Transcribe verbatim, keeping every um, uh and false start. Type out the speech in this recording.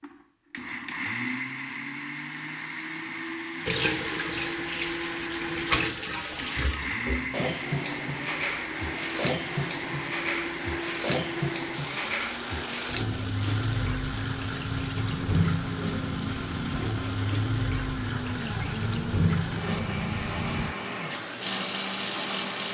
(no speech)